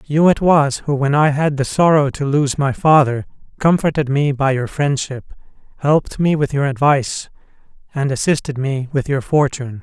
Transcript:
You it was who, when I had the sorrow to lose my father, comforted me by your friendship, helped me with your advice, and assisted me with your fortune.